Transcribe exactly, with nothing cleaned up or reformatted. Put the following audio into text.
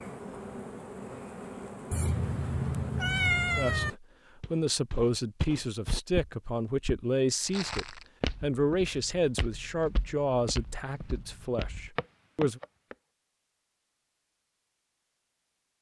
Thus, when the supposed pieces of stick upon which it lay seized it, and voracious heads with sharp jaws attacked its flesh, there was